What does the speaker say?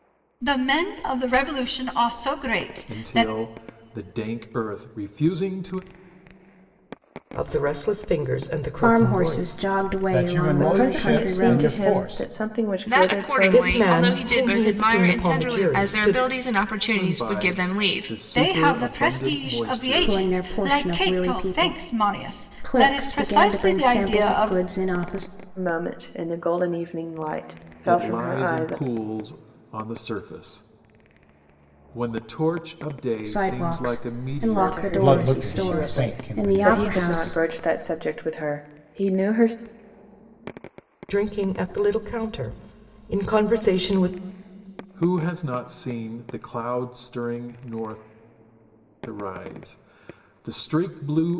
The men of the revolution are so great until the dank earth refusing to... Of the restless fingers and the farm horses jogged away along the cross-country road to him that something which that accordingly, although he did both admire and tenderly as their abilities and opportunities would give them leave. They have the prestige of the ages, like Cato, thanks Marius. That is precisely the idea of goods in office. A moment in the golden evening light fell from her eyes. Pools on the surface. When the torch of day seems like a meteor and lock the doors of stores. In the opera house, he did not broach that subject with her. He knew her drinking at the little counter, in conversation with... Who has not seen the cloud stirring north to rise? The streaked blue